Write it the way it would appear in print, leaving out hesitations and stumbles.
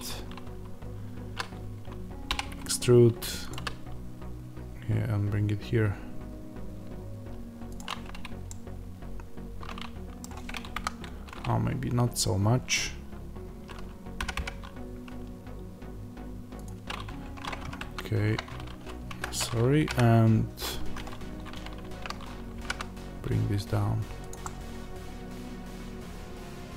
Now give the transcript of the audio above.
extrude, yeah, and bring it here. Oh, maybe not so much. Okay, sorry, and bring this down.